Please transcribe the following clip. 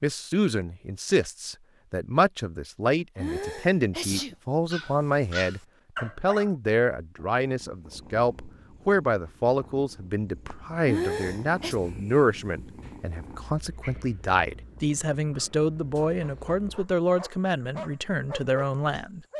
Miss Susan insists that much of this light and its attendant heat falls upon my head, compelling there a dryness of the scalp, whereby the follicles have been deprived of their natural nourishment and have consequently died. These, having bestowed the boy in accordance with their lord's commandment, returned to their own land.